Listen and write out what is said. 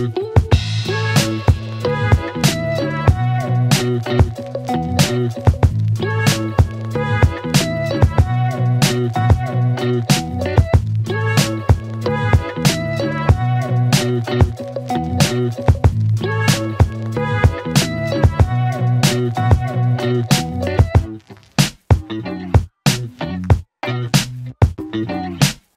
(no speech)